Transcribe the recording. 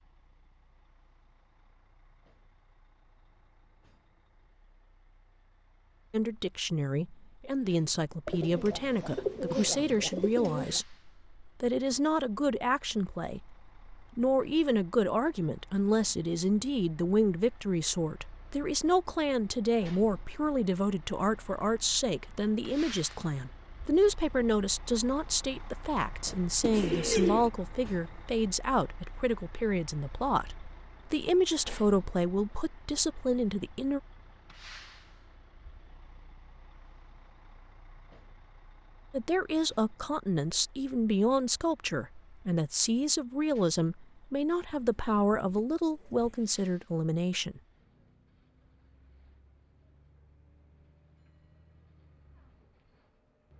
Standard Dictionary and the Encyclopedia Britannica, the Crusader should realize that it is not a good action play, nor even a good argument unless it is indeed the winged victory sort. There is no clan today more purely devoted to art for art's sake than the Imagist clan. The newspaper notice does not state the facts in saying the symbolical figure fades out at critical periods in the plot. The Imagist photoplay will put discipline into the inner that there is a continence even beyond sculpture, and that seas of realism may not have the power of a little well-considered elimination.